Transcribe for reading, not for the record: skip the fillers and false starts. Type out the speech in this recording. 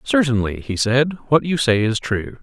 "Certainly," he said, "what you say is true.